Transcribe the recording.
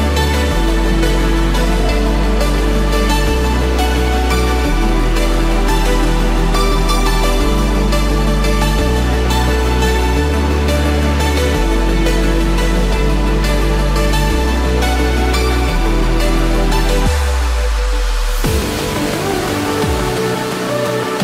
(no speech)